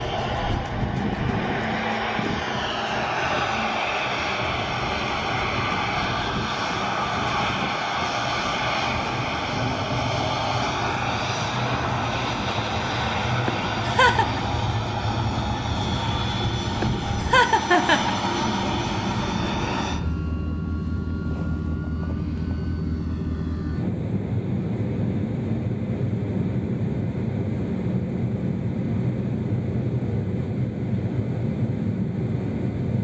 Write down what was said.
(no speech)